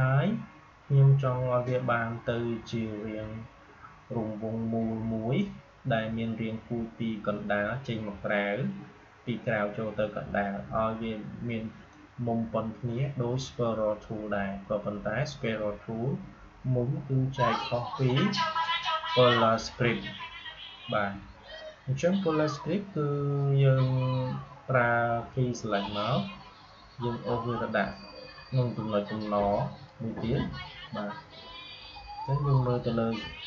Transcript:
hai nhưng trong việc bàn từ chiều riêng rùng vùng mùi muối đại miền riêng phu pi cận đá trên một ráo pi cào cho tới cận đá ở về miền mông phần nhé đối spiral thu đài và phần tái spiral thu muốn cứ chạy copy polar script bài trong polar script cứ dương ra khi lại máu dương over đạn nông tụi nói cùng nó mới tiến bà chắc dùng mơ từ lời